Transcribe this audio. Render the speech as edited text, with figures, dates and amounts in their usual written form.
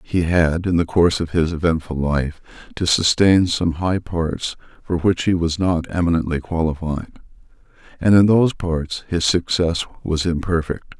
He had, in the course of his eventful life, to sustain some high parts for which he was not eminently qualified. And in those parts his success was imperfect.